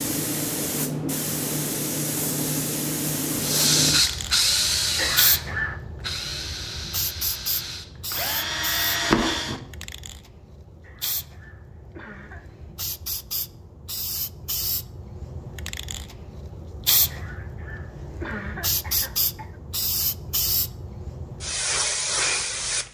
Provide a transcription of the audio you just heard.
(no speech)